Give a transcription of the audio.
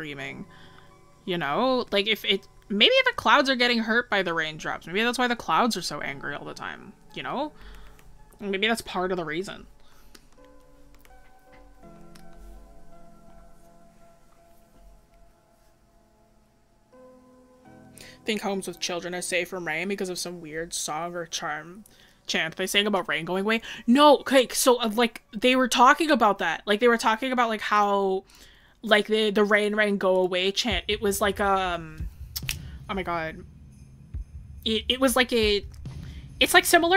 screaming. You know? Like, maybe the clouds are getting hurt by the raindrops. Maybe that's why the clouds are so angry all the time. You know? Maybe that's part of the reason. Think homes with children are safe from rain because of some weird song or chant they sang about rain going away. No, okay, so like they were talking about that. Like they were talking about like how like the rain go away chant. It was like oh my god. It was like it's like similar